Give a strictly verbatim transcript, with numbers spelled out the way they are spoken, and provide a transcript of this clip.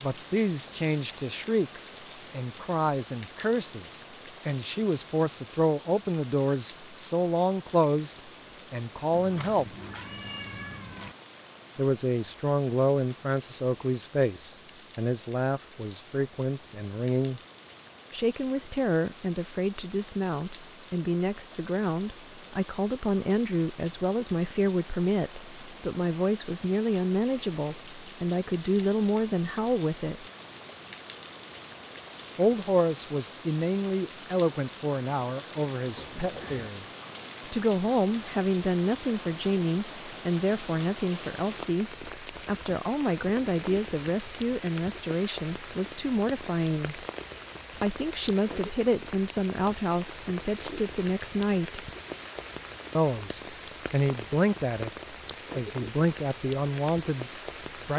but these changed to shrieks and cries and curses, and she was forced to throw open the doors so long closed and call in help. There was a strong glow in Francis Oakley's face, and his laugh was frequent and ringing. Shaken with terror and afraid to dismount and be next the ground, I called upon Andrew as well as my fear would permit, but my voice was nearly unmanageable, and I could do little more than howl with it. Old Horace was inanely eloquent for an hour over his pet theory. To go home, having done nothing for Jamie, and therefore nothing for Elsie, after all my grand ideas of rescue and restoration, was too mortifying. I think she must have hid it in some outhouse and fetched it the next night. Fellows, and he blinked at it as he blinked at the unwanted